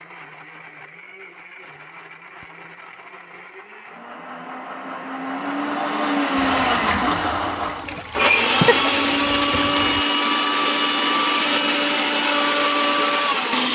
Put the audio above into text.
(no speech)